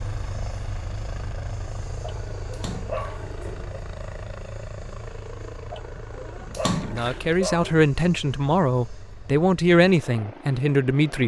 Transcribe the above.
If Nala carries out her intention tomorrow, they won't hear anything and hinder Dimitri